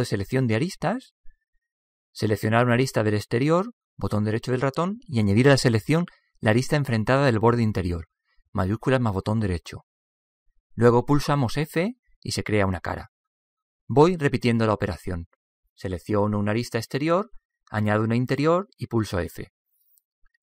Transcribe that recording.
de selección de aristas, seleccionar una arista del exterior, botón derecho del ratón y añadir a la selección la arista enfrentada del borde interior, mayúsculas más botón derecho. Luego pulsamos F y se crea una cara. Voy repitiendo la operación. Selecciono una arista exterior, añado una interior y pulso F.